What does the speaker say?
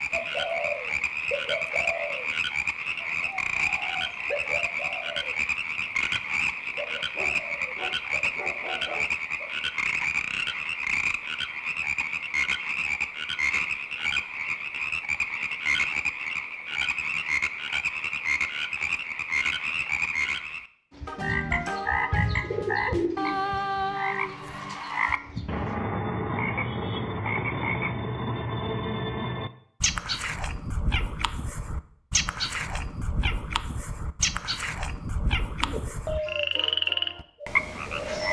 (no speech)